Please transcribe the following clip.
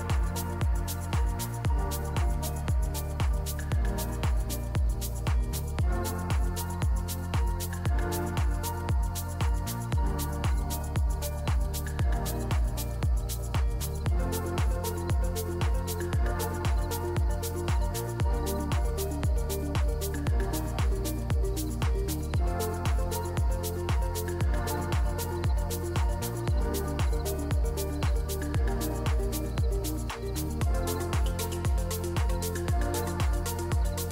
(no speech)